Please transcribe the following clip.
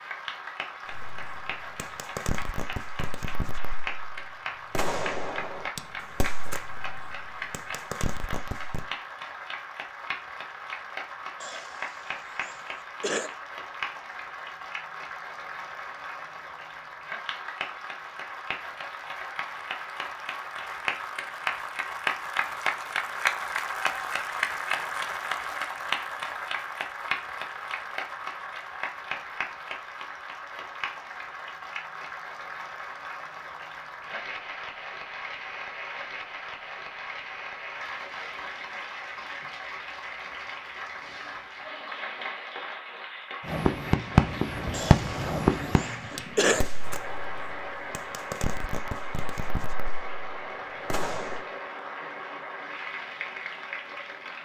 (no speech)